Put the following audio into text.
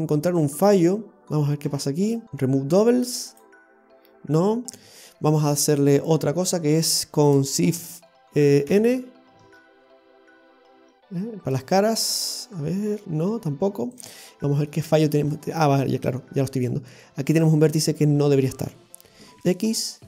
encontrar un fallo. Vamos a ver qué pasa aquí. Remove doubles. No. Vamos a hacerle otra cosa que es con Shift N. Para las caras. A ver, no, tampoco. Vamos a ver qué fallo tenemos. Ah, vale, ya claro, ya lo estoy viendo. Aquí tenemos un vértice que no debería estar. X.